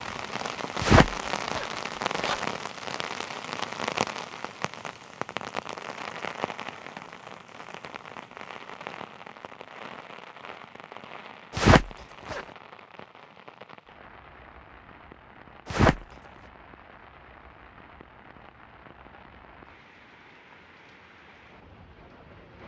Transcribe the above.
(no speech)